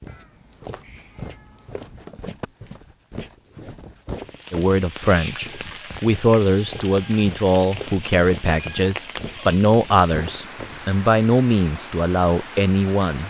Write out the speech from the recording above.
A word of French, with orders to admit all who carried packages, but no others, and by no means to allow anyone